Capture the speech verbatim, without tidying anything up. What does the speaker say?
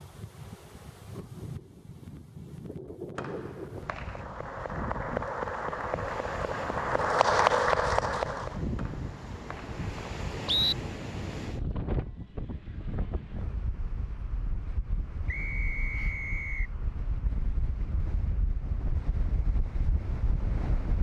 (no speech)